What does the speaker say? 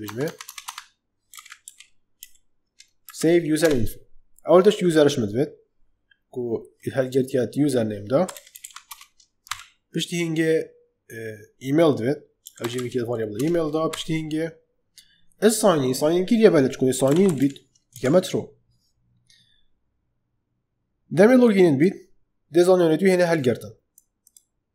بجمع save user info. أول شيء user شمدفت كو الهالجرتيات user name ده بشتي هنجي email دفت أو جيمي كده variable email ده بشتي هنجي sign كده يبالج كوني sign بيت كمترو دائما login بيت ديزاينر تو هنا هالجرتن